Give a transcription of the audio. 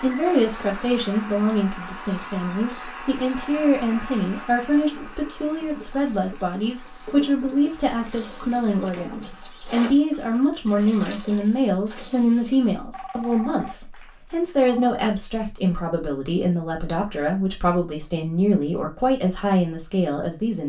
In various crustaceans belonging to distinct families, the anterior antennae are furnished with peculiar thread-like bodies which are believed to act as smelling organs; and these are much more numerous in the males than in the females, for whole months. Hence there is no abstract improbability in the Lepidoptera, which probably stand nearly or quite as high in the scale as these insects.